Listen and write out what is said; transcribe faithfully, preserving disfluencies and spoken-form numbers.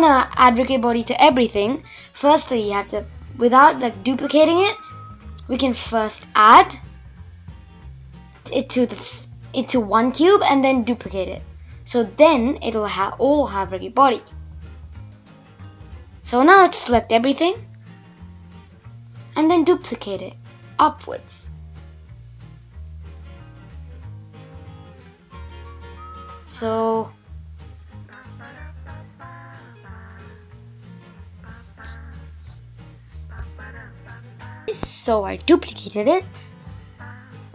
uh, aggregate body to everything, firstly you have to, without like duplicating it, we can first add it to the it to one cube and then duplicate it. So then it'll have all have aggregate body. So now let's select everything and then duplicate it upwards. So So I duplicated it